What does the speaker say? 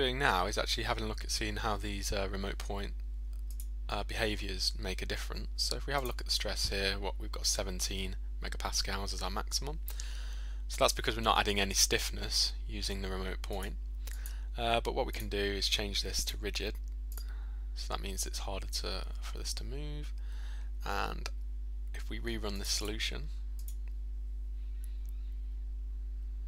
doing now is actually having a look at seeing how these remote point behaviours make a difference. So if we have a look at the stress here, we've got 17 megapascals as our maximum. So that's because we're not adding any stiffness using the remote point. But what we can do is change this to rigid. So that means it's harder for this to move. And if we rerun this solution,